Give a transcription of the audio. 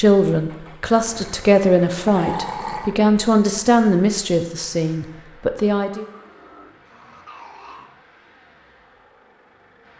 Children, clustered together in a fright, began to understand the mystery of the scene, but the idea